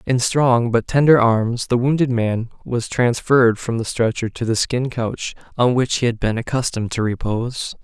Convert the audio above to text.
In strong but tender arms, the wounded man was transferred from the stretcher to the skin couch on which he had been accustomed to repose.